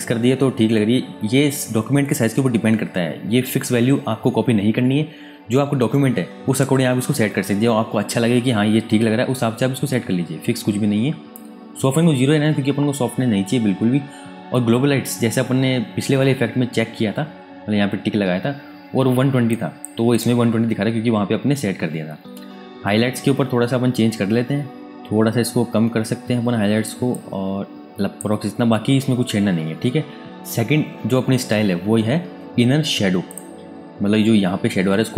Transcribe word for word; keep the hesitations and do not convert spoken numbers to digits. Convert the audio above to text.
कर दिया तो ठीक लग रही है। ये इस डॉक्यूमेंट के साइज़ के ऊपर डिपेंड करता है, ये फिक्स वैल्यू आपको कॉपी नहीं करनी है। जो आपको डॉक्यूमेंट है उस अकॉर्डिंग आप इसको सेट कर सकते हो, आपको अच्छा लगे कि हाँ ये ठीक लग रहा है उस हिसाब से आप इसको सेट कर लीजिए, फिक्स कुछ भी नहीं है। सॉफ्टनेस को जीरो है क्योंकि अपन को सॉफ्टनेस नहीं चाहिए बिल्कुल भी। और ग्लोबल लाइट्स जैसे अपन ने पिछले वाले इफेक्ट में चेक किया था, मतलब यहाँ पे टिक लगाया था और वन ट्वेंटी था तो वो इसमें वन ट्वेंटी दिखा रहा है क्योंकि वहाँ पे अपने सेट कर दिया था। हाईलाइट्स के ऊपर थोड़ा सा अपन चेंज कर लेते हैं, थोड़ा सा इसको कम कर सकते हैं अपन हाईलाइट्स को, और अप्रॉक्स इतना, बाकी इसमें कुछ छेड़ना नहीं है, ठीक है। सेकंड जो अपनी स्टाइल है वो है इनर शेडो, मतलब जो यहाँ पे शेडो आ रहा है